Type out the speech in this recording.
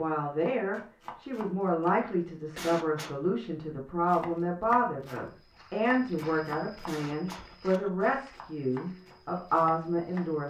While there, she was more likely to discover a solution to the problem that bothered her and to work out a plan for the rescue of Ozma and Dorothy.